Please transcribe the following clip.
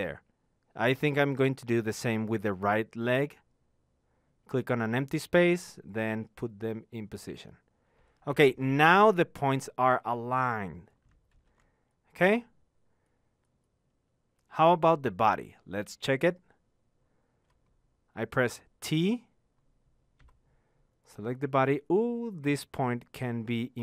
There. I think I'm going to do the same with the right leg. Click on an empty space, then put them in position. Okay, now the points are aligned. Okay? How about the body? Let's check it. I press T. Select the body. Ooh, this point can be